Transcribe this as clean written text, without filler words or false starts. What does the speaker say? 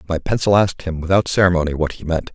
My pencil asked him without ceremony what he meant.